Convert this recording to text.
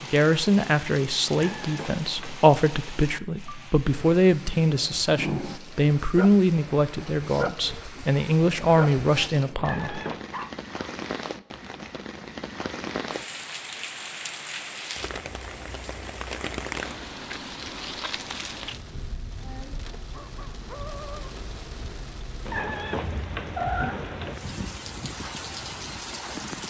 Garrison, after a slight defense, offered to capitulate, but before they obtained a cessation, they imprudently neglected their guards, and the English army rushed in upon them.